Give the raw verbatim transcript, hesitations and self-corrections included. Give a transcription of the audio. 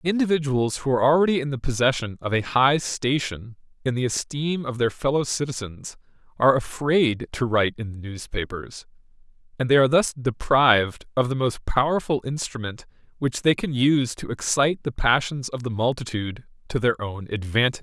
Individuals who are already in the possession of a high station in the esteem of their fellow citizens are afraid to write in the newspapers, and they are thus deprived of the most powerful instrument which they can use to excite the passions of the multitude to their own advantage.